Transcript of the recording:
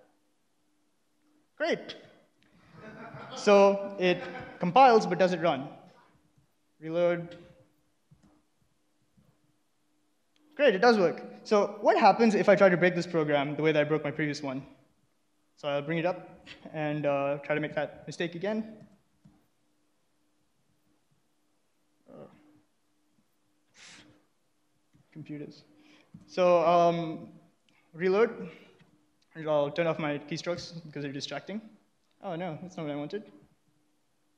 Great. So it compiles, but does it run? Reload. Great, it does work. So what happens if I try to break this program the way that I broke my previous one? So I'll bring it up and try to make that mistake again. Computers. So reload. I'll turn off my keystrokes because they're distracting. Oh no, that's not what I wanted.